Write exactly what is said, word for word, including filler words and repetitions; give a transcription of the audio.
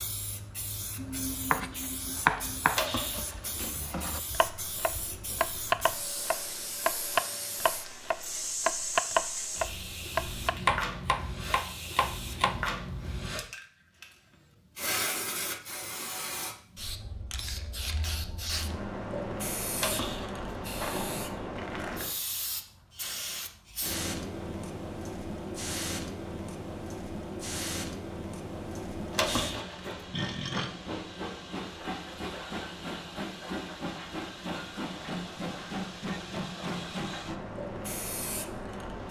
(no speech)